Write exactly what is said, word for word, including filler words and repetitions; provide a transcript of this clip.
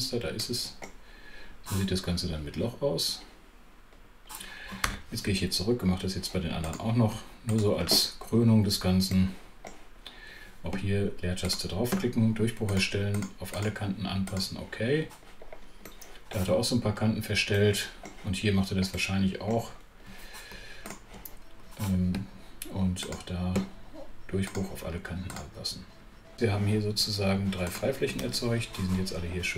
Da ist es. So sieht das Ganze dann mit Loch aus. Jetzt gehe ich hier zurück und mache das jetzt bei den anderen auch noch. Nur so als Krönung des Ganzen. Auch hier Leertaste draufklicken, Durchbruch erstellen, auf alle Kanten anpassen, okay. Da hat er auch so ein paar Kanten verstellt und hier macht er das wahrscheinlich auch. Und auch da Durchbruch auf alle Kanten anpassen. Wir haben hier sozusagen drei Freiflächen erzeugt, die sind jetzt alle hier schön